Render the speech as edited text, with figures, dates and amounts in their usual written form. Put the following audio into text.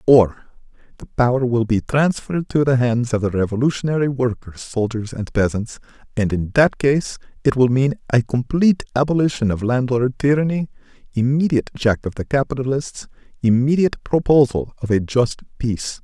or the power will be transferred to the hands of the revolutionary workers, soldiers, and peasants, and in that case, it will mean a complete abolition of landlord tyranny, immediate check of the capitalists, immediate proposal of a just peace.